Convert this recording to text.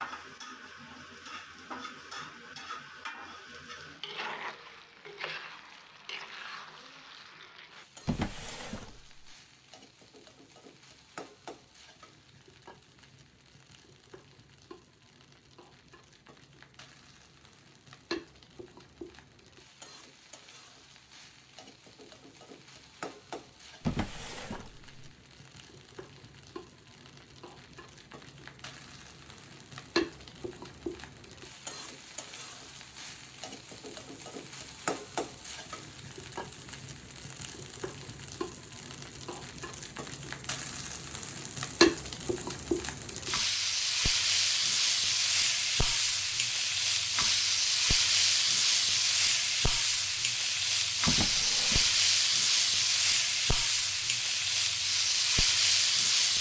(no speech)